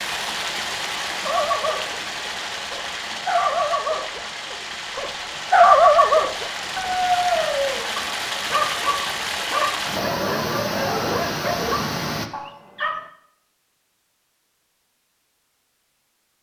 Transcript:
(no speech)